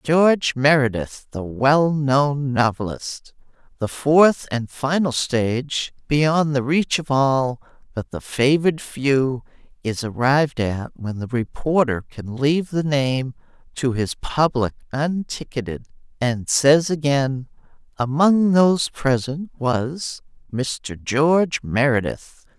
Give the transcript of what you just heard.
George Meredith, the well-known novelist. The fourth and final stage, beyond the reach of all but the favored few, is arrived at when the reporter can leave the name to his public unticketed and says again, "Among those present was Mr. George Meredith."